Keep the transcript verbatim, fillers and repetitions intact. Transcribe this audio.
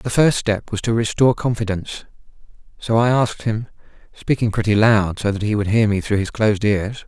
The first step was to restore confidence. So I asked him, speaking pretty loud so that he would hear me through his closed ears,